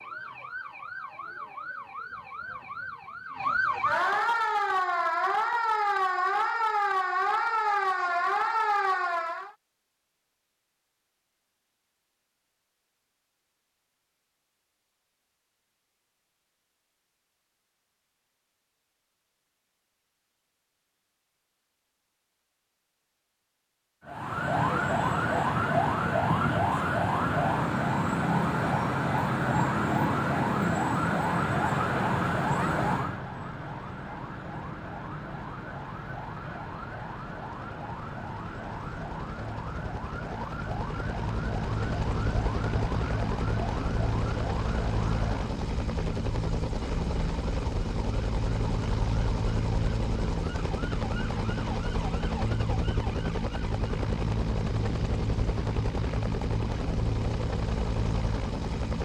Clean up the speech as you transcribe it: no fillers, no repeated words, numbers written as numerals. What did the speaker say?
(no speech)